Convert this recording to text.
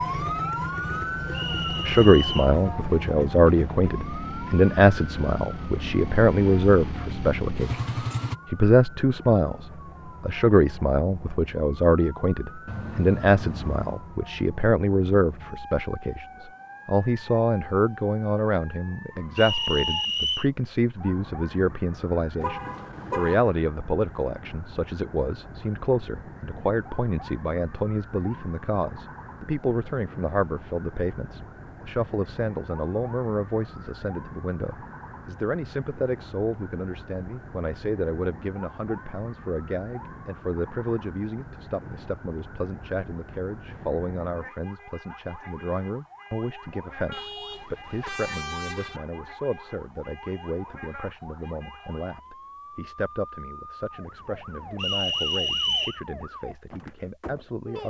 A sugary smile with which I was already acquainted, and an acid smile which she apparently reserved for special occasions. She possessed two smiles, a sugary smile with which I was already acquainted, and an acid smile which she apparently reserved for special occasions. All he saw and heard going on around him exasperated the preconceived views of his European civilization. The reality of the political action, such as it was, seemed closer, and acquired poignancy by Antonia's belief in the cause. The people returning from the harbor filled the pavements. A shuffle of sandals and a low murmur of voices ascended to the window. Is there any sympathetic soul who can understand me when I say that I would have given £100 for a gag, and for the privilege of using it to stop my stepmother's pleasant chat in the carriage, following on our friend's pleasant chat in the drawing room? I wish to give offense, but his threatening me in this manner was so absurd that I gave way to the impression of the moment, and laughed. He stepped up to me with such an expression of demoniacal rage and hatred in his face that he became absolutely